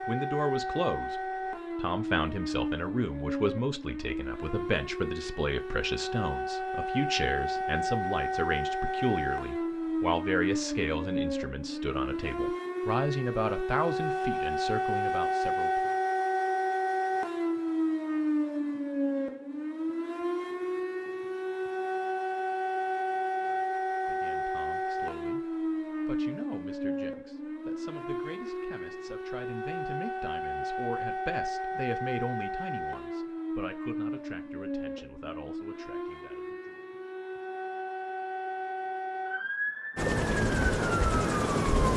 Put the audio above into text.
When the door was closed, Tom found himself in a room which was mostly taken up with a bench for the display of precious stones, a few chairs, and some lights arranged peculiarly, while various scales and instruments stood on a table, rising about 1,000 feet and circling about several times. Began Tom slowly. But you know, Mr. Jenks, that some of the greatest chemists have tried in vain to make diamonds, or at best, they have made only tiny ones. But I could not attract your attention without also attracting that of the